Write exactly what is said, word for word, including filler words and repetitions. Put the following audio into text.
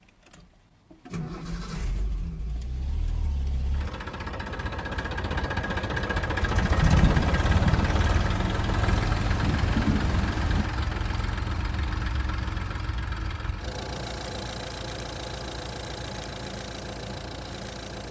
(no speech)